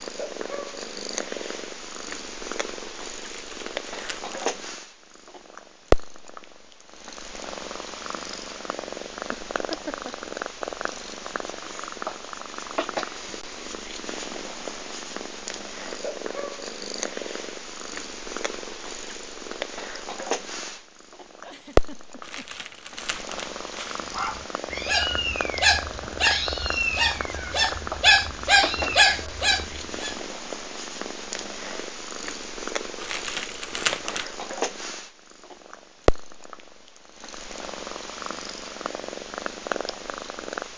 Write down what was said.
(no speech)